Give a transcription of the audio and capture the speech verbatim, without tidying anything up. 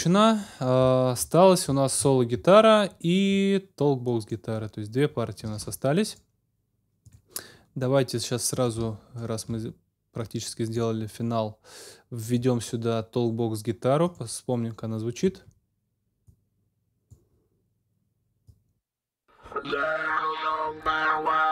Осталась у нас соло-гитара и толкбокс-гитара. То есть две партии у нас остались. Давайте сейчас сразу, раз мы практически сделали финал, введем сюда толкбокс-гитару. Вспомним, как она звучит.